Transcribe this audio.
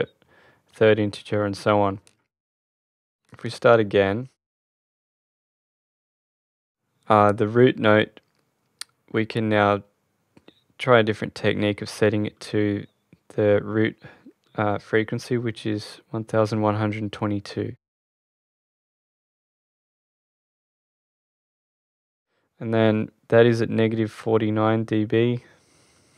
third integer, and so on. If we start again, the root note, we can now try a different technique of setting it to the root frequency, which is 1122. And then that is at -49 dB.